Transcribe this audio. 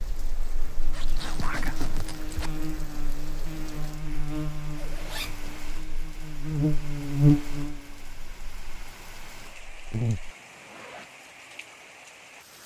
Uwaga.